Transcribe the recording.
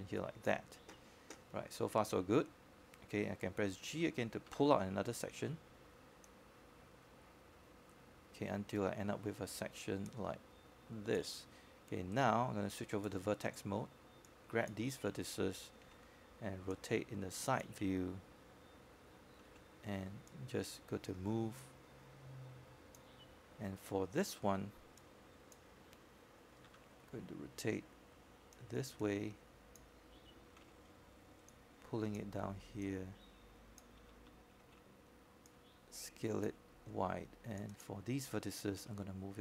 here like that. Right, so far so good. Okay, I can press G again to pull out another section. Okay, until I end up with a section like this. Okay, now I'm going to switch over to vertex mode, grab these vertices and rotate in the side view, and just go to move. And for this one, I'm going to rotate this way, pulling it down here, scale it wide, and for these vertices I'm going to move